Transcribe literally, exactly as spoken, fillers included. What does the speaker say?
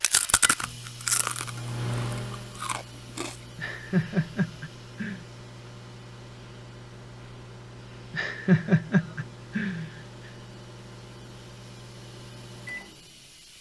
(no speech)